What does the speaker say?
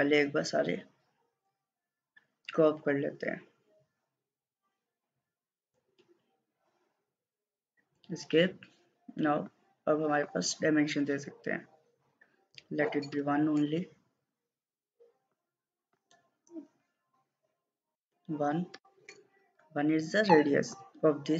पहले एक बार सारे कर्व कर लेते हैं। एस्केप। नाउ अब हमारे पास डायमेंशन दे सकते हैं, let it be 1 only, 1 is the radius of this